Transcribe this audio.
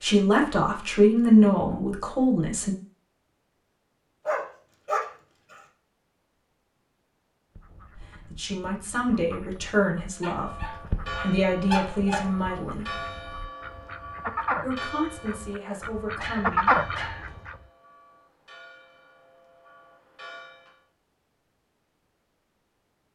She left off treating the gnome with coldness and that she might someday return his love, and the idea pleased him mightily. Your constancy has overcome me.